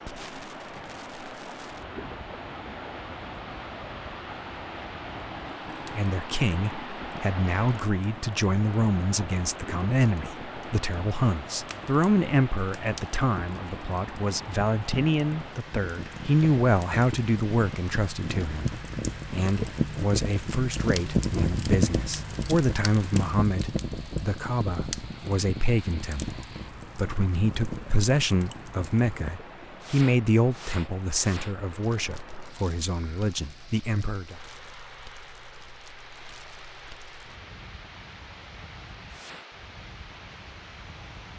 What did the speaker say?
And their king had now agreed to join the Romans against the common enemy, the terrible Huns. The Roman emperor at the time of the plot was Valentinian III. He knew well how to do the work entrusted to him, and was a first-rate man of business. For the time of Muhammad, the Kaaba was a pagan temple, but when he took possession of Mecca, he made the old temple the center of worship for his own religion. The emperor died.